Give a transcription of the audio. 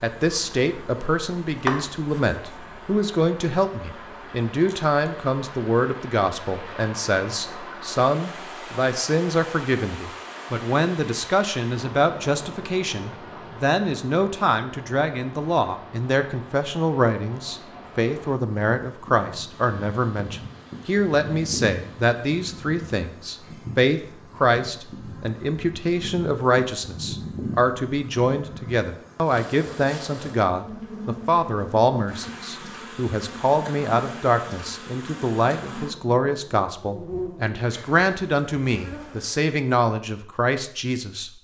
At this state a person begins to lament, "Who is going to help me?" In due time comes the word of the gospel, and says, "Son, thy sins are forgiven thee." But when the discussion is about justification, then is no time to drag in the law. In their confessional writings, faith or the merit of Christ are never mentioned. Here let me say that these three things, faith, Christ, and imputation of righteousness, are to be joined together. Now I give thanks unto God, the Father of all mercies, who has called me out of darkness into the light of his glorious gospel, and has granted unto me the saving knowledge of Christ Jesus,